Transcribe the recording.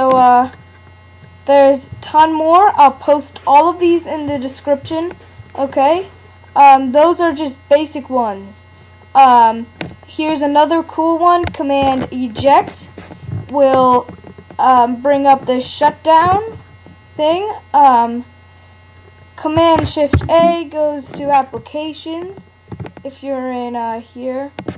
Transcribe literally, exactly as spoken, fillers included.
So uh, there's a ton more. I'll post all of these in the description. Okay, um, those are just basic ones. Um, here's another cool one. Command eject will um, bring up the shutdown thing. Um, Command Shift A goes to applications if you're in uh, here.